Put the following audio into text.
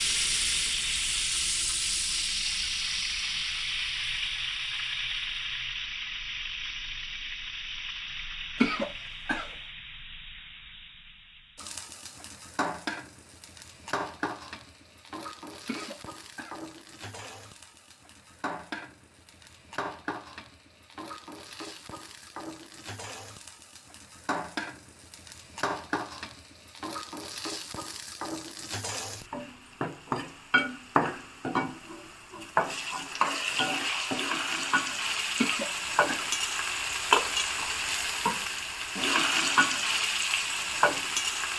(no speech)